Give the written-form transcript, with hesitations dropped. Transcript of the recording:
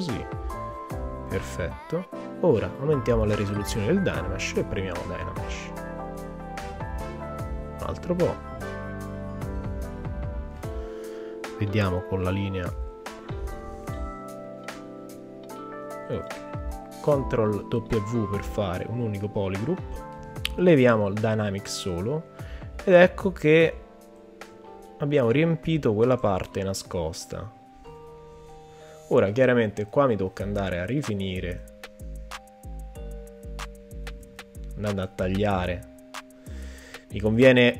così. Perfetto. Ora aumentiamo la risoluzione del Dynamesh e premiamo Dynamesh. Un altro po'. Vediamo con la linea Ctrl W per fare un unico polygroup. Leviamo il Dynamic solo ed ecco che abbiamo riempito quella parte nascosta. Ora chiaramente qua mi tocca andare a rifinire, andando a tagliare. Mi conviene